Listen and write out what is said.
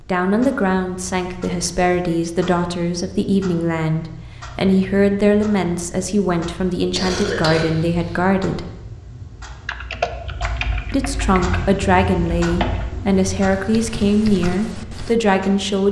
Down on the ground sank the Hesperides, the daughters of the evening land, and he heard their laments as he went from the enchanted garden they had guarded. In its trunk a dragon lay, and as Heracles came near, the dragon showed